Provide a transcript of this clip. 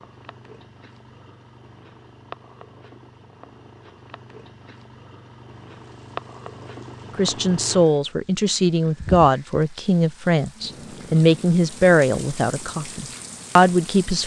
Christian souls were interceding with God for a king of France and making his burial without a coffin. God would keep his